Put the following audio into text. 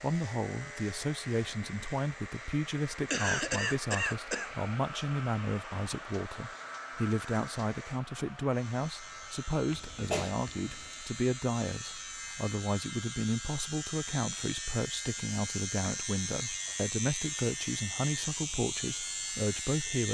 On the whole, the associations entwined with the pugilistic art by this artist are much in the manner of Isaac Walton. He lived outside a counterfeit dwelling house, supposed, as I argued, to be a dyer's. Otherwise it would have been impossible to account for his perch sticking out of the garret window. Their domestic virtues and honeysuckle porches urge both heroes